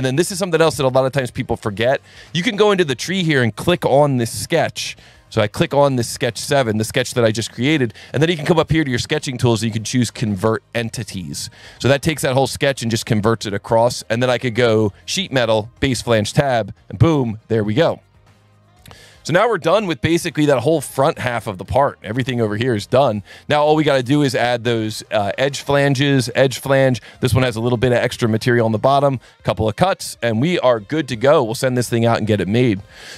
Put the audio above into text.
And then this is something else that a lot of times people forget. You can go into the tree here and click on this sketch. So I click on this sketch 7, the sketch that I just created, and then you can come up here to your sketching tools and you can choose convert entities. So that takes that whole sketch and just converts it across, and then I could go sheet metal, base flange tab, and boom, there we go. So now we're done with basically that whole front half of the part. Everything over here is done. Now all we got to do is add those edge flanges, edge flange. This one has a little bit of extra material on the bottom, a couple of cuts, and we are good to go. We'll send this thing out and get it made.